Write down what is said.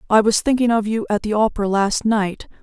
I was thinking of you at the opera last night